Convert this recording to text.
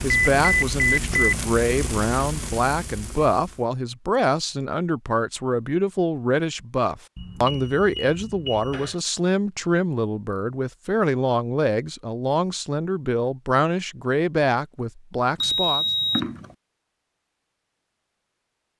His back was a mixture of gray, brown, black, and buff, while his breasts and underparts were a beautiful reddish buff. Along the very edge of the water was a slim, trim little bird with fairly long legs, a long, slender bill, brownish gray back with black spots.